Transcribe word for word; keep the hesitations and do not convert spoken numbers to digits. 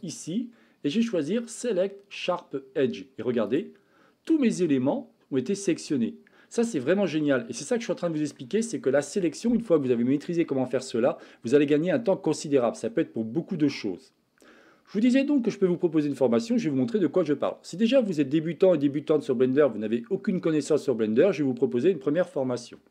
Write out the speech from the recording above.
ici et je vais choisir Select Sharp Edge. Et regardez, tous mes éléments ont été sélectionnés. Ça, c'est vraiment génial. Et c'est ça que je suis en train de vous expliquer, c'est que la sélection, une fois que vous avez maîtrisé comment faire cela, vous allez gagner un temps considérable. Ça peut être pour beaucoup de choses. Je vous disais donc que je peux vous proposer une formation, je vais vous montrer de quoi je parle. Si déjà vous êtes débutant et débutante sur Blender, vous n'avez aucune connaissance sur Blender, je vais vous proposer une première formation.